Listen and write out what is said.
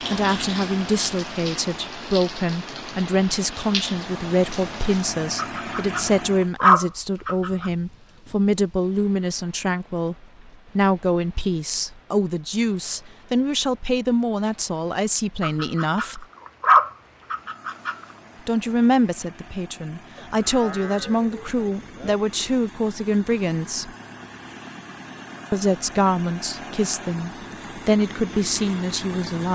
and after having dislocated, broken, and rent his conscience with red-hot pincers, it had said to him as it stood over him, formidable, luminous, and tranquil, "Now go in peace." "Oh, the deuce! Then we shall pay the more, that's all. I see plainly enough." "Don't you remember," said the patron, "I told you that among the crew there were 2 Corsican brigands?" Cosette's garments kissed them. Then it could be seen that he was alive.